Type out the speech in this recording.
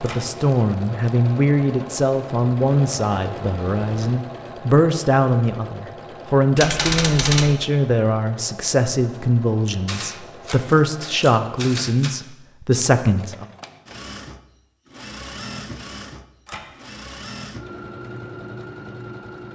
But the storm, having wearied itself on one side of the horizon, burst out on the other. For in destiny as in nature there are successive convulsions. The first shock loosens, the second.